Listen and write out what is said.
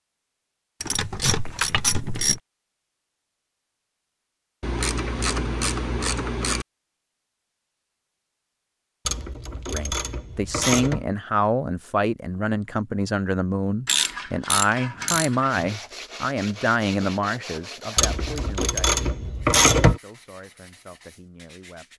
They sing and howl and fight and run in companies under the moon. And I am dying in the marshes of that poison which I ate. He was so sorry for himself that he nearly wept.